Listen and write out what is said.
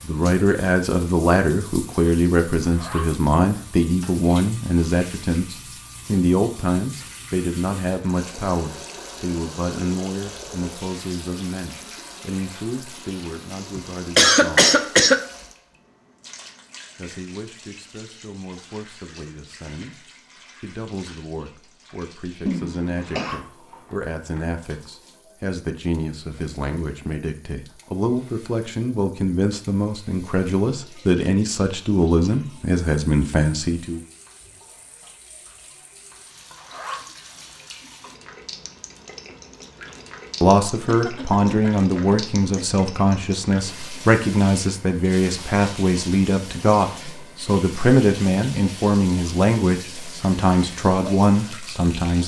The writer adds of the latter, who clearly represents to his mind the evil one and his adjutants. In the old times, they did not have much power. They were button warriors and opposers of men, and in truth, they were not regarded as gods. As he wished to express still more forcibly this sentiment, he doubles the word, or prefixes an adjective, or adds an affix, as the genius of his language may dictate. A little reflection will convince the most incredulous that any such dualism as has been fancied to philosopher, pondering on the workings of self-consciousness, recognizes that various pathways lead up to God. So the primitive man, in forming his language, sometimes trod one, sometimes